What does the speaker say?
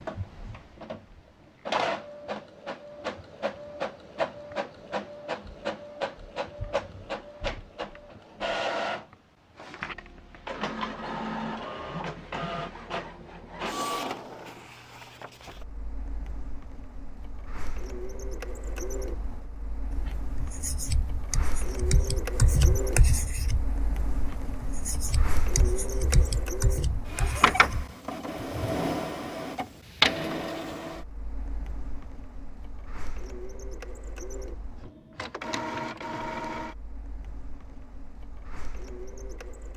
(no speech)